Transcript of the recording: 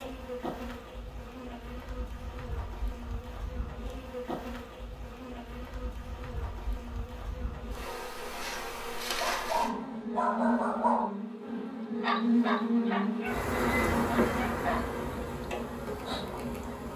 (no speech)